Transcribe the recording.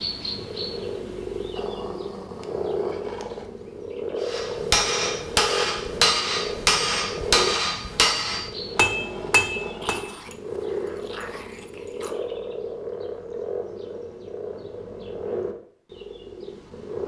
(no speech)